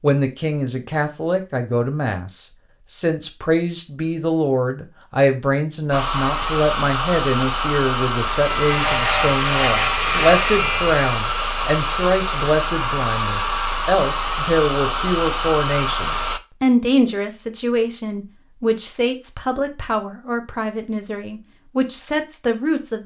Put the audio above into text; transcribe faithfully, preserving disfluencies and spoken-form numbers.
When the king is a Catholic, I go to Mass. Since, praised be the Lord, I have brains enough not to let my head interfere with the set ways of the stone wall. Blessed crown, and thrice blessed blindness, else there were fewer coronations. And dangerous situation, which sates public power or private misery, which sets the roots of